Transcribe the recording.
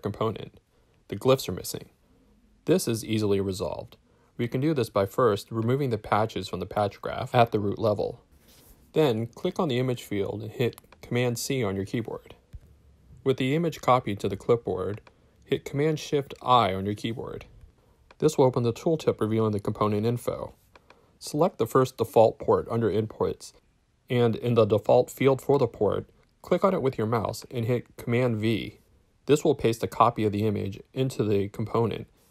component. The glyphs are missing. This is easily resolved. We can do this by first removing the patches from the patch graph at the root level. Then click on the image field and hit Command-C on your keyboard. With the image copied to the clipboard, hit Command-Shift-I on your keyboard. This will open the tooltip revealing the component info. Select the first default port under Inputs, and in the default field for the port, click on it with your mouse and hit Command-V. This will paste a copy of the image into the component